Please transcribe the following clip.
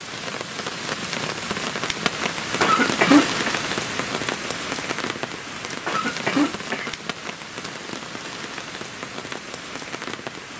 (no speech)